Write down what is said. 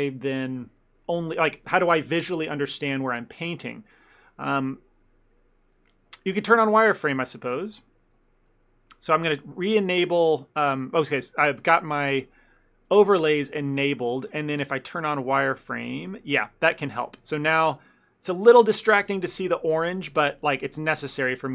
then only, like, how do I visually understand where I'm painting? You could turn on wireframe, I suppose. So I'm going to re-enable, okay, so I've got my overlays enabled, and then if I turn on wireframe, yeah, that can help. So now it's a little distracting to see the orange, but like it's necessary for me